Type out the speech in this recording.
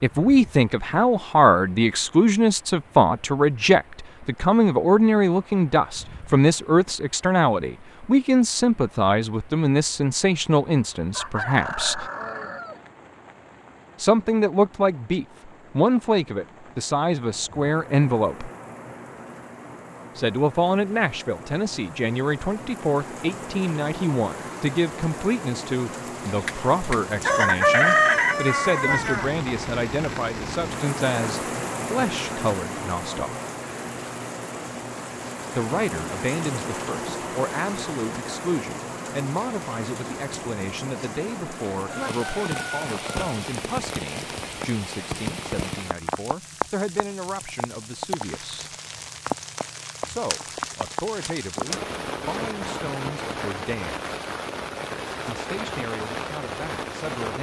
If we think of how hard the exclusionists have fought to reject the coming of ordinary-looking dust from this Earth's externality, we can sympathize with them in this sensational instance, perhaps. Something that looked like beef, one flake of it the size of a square envelope. Said to have fallen at Nashville, Tennessee, January 24, 1891. To give completeness to the proper explanation, it is said that Mr. Brandeis had identified the substance as flesh-colored nostoc. The writer abandons the first, or absolute exclusion, and modifies it with the explanation that the day before a reported fall of stones in Tuscany, June 16, 1794, there had been an eruption of Vesuvius. So, authoritatively, falling stones were damned. The stationary account of that several